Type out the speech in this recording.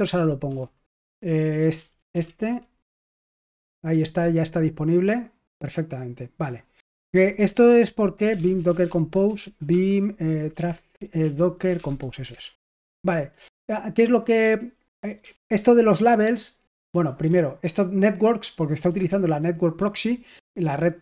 ahora lo pongo. Ahí está, ya está disponible perfectamente. Vale. Esto es porque Vim Docker Compose, Vim Docker Compose, eso es. Vale. ¿Qué es lo que... esto de los labels? Bueno, primero, esto networks, porque está utilizando la network proxy, la red